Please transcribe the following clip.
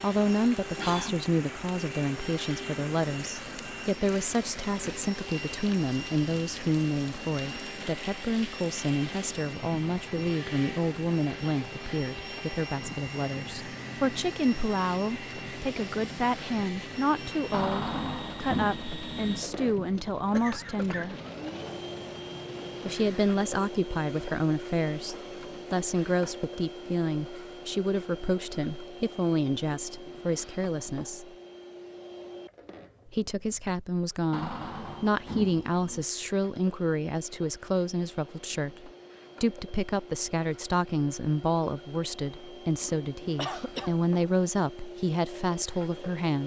Although none but the Fosters knew the cause of their impatience for their letters, yet there was such tacit sympathy between them and those whom they employed, that Hepburn, Coulson, and Hester were all much relieved when the old woman at length appeared with her basket of letters. For chicken pullao, take a good fat hen, not too old, cut up, and stew until almost tender. If she had been less occupied with her own affairs, less engrossed with deep feeling, she would have reproached him, if only in jest, for his carelessness. He took his cap and was gone, not heeding Alice's shrill inquiry as to his clothes and his ruffled shirt. Stooped to pick up the scattered stockings and ball of worsted, and so did he, and when they rose up, he had fast hold of her hand.